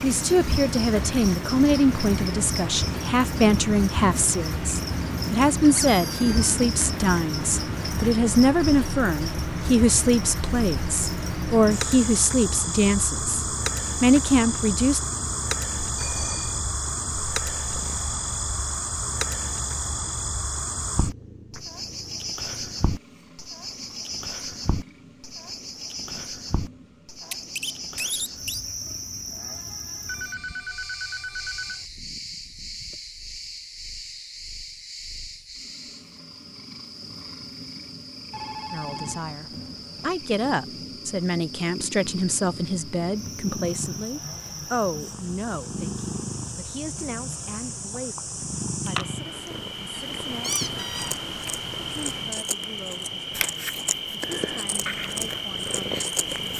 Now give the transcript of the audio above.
These two appeared to have attained the culminating point of a discussion, half bantering, half serious. It has been said, he who sleeps dines, but it has never been affirmed, he who sleeps plays, or he who sleeps dances. Manny Kemp reduced desire. I'd get up, said Manny Kemp, stretching himself in his bed complacently. Oh, no, thank you. But he is denounced and labeled by the citizen and citizeness of the Club of Willow with his eyes. At this time, the no form of organization